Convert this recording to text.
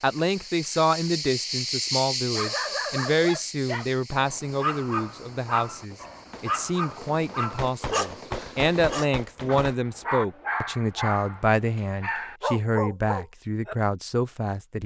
At length they saw in the distance a small village, and very soon they were passing over the roofs of the houses. It seemed quite impossible, and at length one of them spoke. Catching the child by the hand, she hurried back through the crowd so fast that